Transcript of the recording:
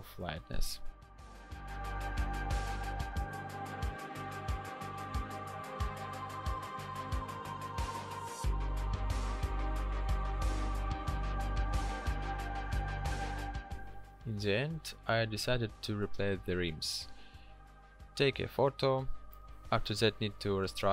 flatness. In the end, I decided to replace the rims. Take a photo. After that, need to restructure